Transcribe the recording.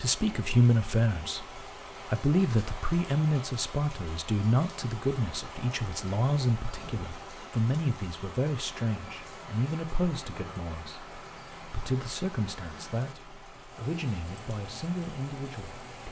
To speak of human affairs, I believe that the preeminence of Sparta is due not to the goodness of each of its laws in particular, for many of these were very strange and even opposed to good laws, but to the circumstance that, originated by a single individual,